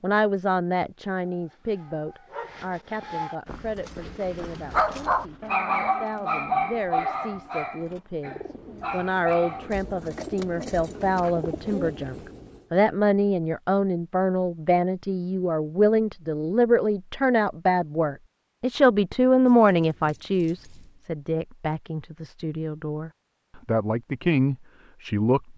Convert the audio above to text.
When I was on that Chinese pig boat, our captain got credit for saving about 25,000 very seasick little pigs when our old tramp of a steamer fell foul of a timber junk. For that money and your own infernal vanity you are willing to deliberately turn out bad work." "It shall be 2 in the morning if I choose," said Dick, backing to the studio door. That, like the king, she looked